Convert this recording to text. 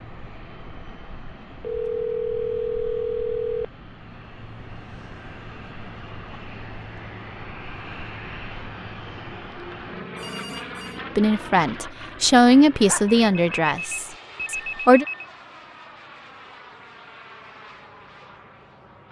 In front, showing a piece of the underdress.